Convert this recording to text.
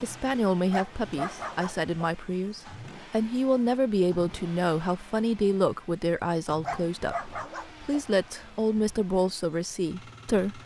A spaniel may have puppies, I said in my prayers, and he will never be able to know how funny they look with their eyes all closed up. Please let old Mr. Bolsover see. Sir,